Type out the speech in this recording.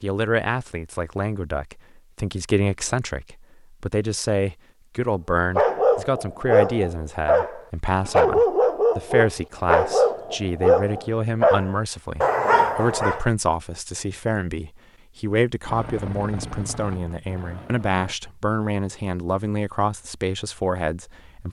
The illiterate athletes like Languedoc think he's getting eccentric, but they just say, good old Byrne, he's got some queer ideas in his head, and pass on. The Pharisee class, they ridicule him unmercifully. Over to the Prince office to see Ferrenby. He waved a copy of the morning's Princetonian at Amory. Unabashed, Byrne ran his hand lovingly across the spacious foreheads and